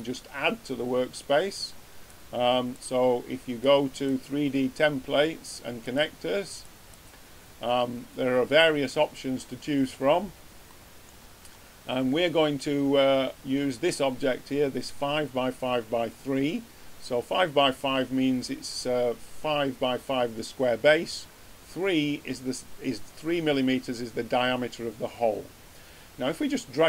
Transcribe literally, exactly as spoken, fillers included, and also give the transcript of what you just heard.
just add to the workspace. Um, so if you go to three D templates and connectors, um, there are various options to choose from, and we're going to uh, use this object here, this five by five by three. So five by five means it's uh, five by five the square base, three is this is three millimeters is the diameter of the hole. Now if we just drag